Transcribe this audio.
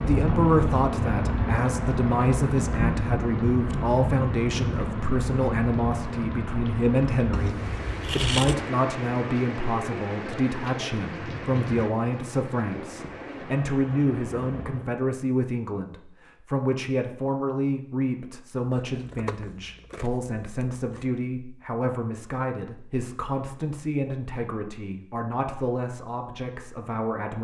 The Emperor thought that, as the demise of his aunt had removed all foundation of personal animosity between him and Henry, it might not now be impossible to detach him from the alliance of France, and to renew his own confederacy with England, from which he had formerly reaped so much advantage. Pulse and sense of duty, however misguided, his constancy and integrity are not the less objects of our admiration.